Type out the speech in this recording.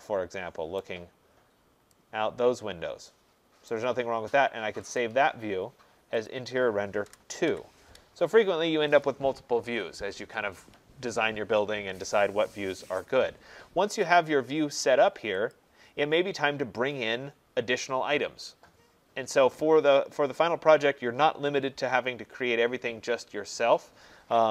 for example, looking out those windows. So there's nothing wrong with that, and I could save that view as interior render 2. So frequently you end up with multiple views as you kind of design your building and decide what views are good. Once you have your view set up here, it may be time to bring in additional items. And so for the final project, you're not limited to having to create everything just yourself.